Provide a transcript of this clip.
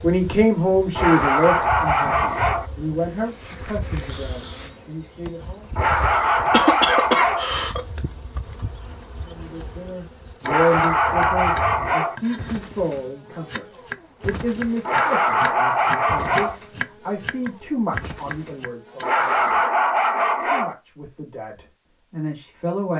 When he came home, she was alert and happy. We went out to hunting ground, and she stayed at home. When we did dinner, warmed in slippers, and steeped his soul in comfort. It is a misfortune, Miss Consensus. I feed too much on the inward soul. Too much with the dead. And then she fell away.